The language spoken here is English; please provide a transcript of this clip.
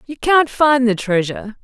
You can't find the treasure.